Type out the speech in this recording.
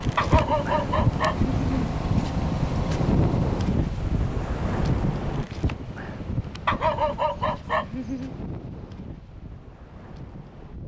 (no speech)